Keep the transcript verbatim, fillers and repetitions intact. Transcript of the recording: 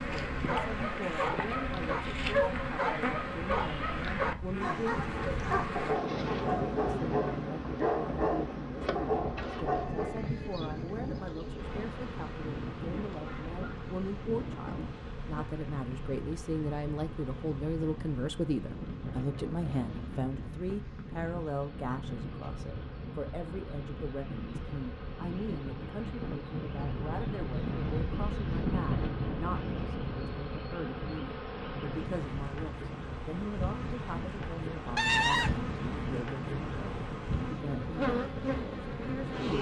Not that it matters greatly, seeing that I am likely to hold very little converse with either. I looked at my hand and found three parallel gashes across it, for every edge of the weapon was keen. I mean that the country folks were about to go out of their way to avoid crossing my path, not because I supposed they had heard of me, but because of my looks. Then he went off to the top of the hill nearby and